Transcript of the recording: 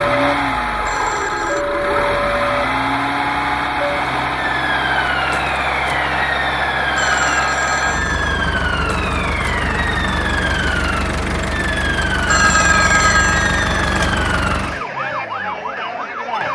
(no speech)